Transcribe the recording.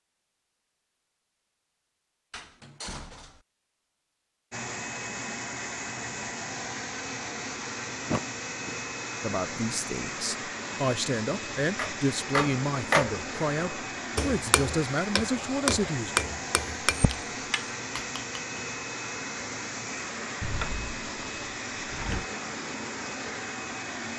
About these things. I stand up and, displaying my thunder, cry out, "It's just as Madam has assured us it is."